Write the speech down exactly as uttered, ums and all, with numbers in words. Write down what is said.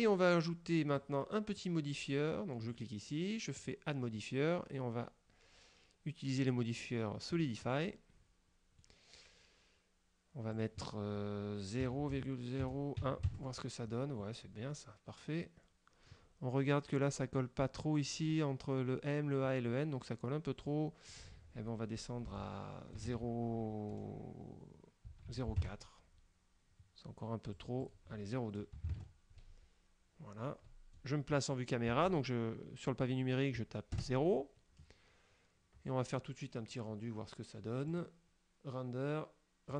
Et on va ajouter maintenant un petit modifieur. Donc je clique ici, je fais Add modifier et on va utiliser le modifieur Solidify. On va mettre euh, zéro virgule zéro un, voir ce que ça donne. Ouais, c'est bien ça, parfait. On regarde que là, ça colle pas trop ici entre le M, le A et le N, donc ça colle un peu trop. Et ben, on va descendre à zéro virgule quatre. C'est encore un peu trop. Allez, zéro virgule deux. Voilà. Je me place en vue caméra, donc je, sur le pavé numérique, je tape zéro. Et on va faire tout de suite un petit rendu, voir ce que ça donne. Render.